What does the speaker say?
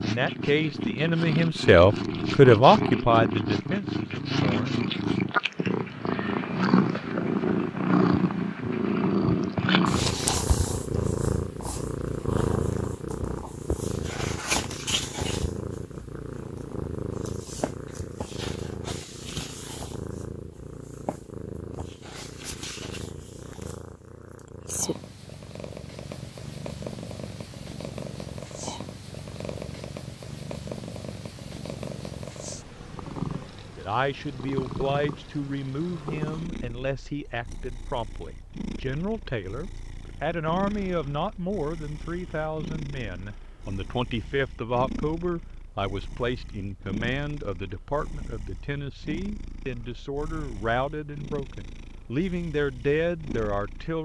In that case, the enemy himself could have occupied the defenses of Corinth. I should be obliged to remove him unless he acted promptly. General Taylor had an army of not more than 3,000 men. On the 25th of October, I was placed in command of the Department of the Tennessee, in disorder, routed, and broken, leaving their dead, their artillery,